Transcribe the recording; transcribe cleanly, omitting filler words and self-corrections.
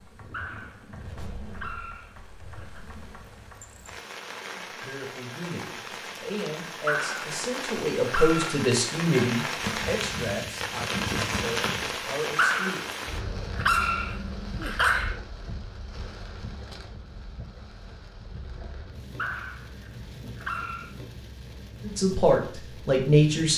And as essentially opposed to this unity, extracts are excluded. It's a part, like nature's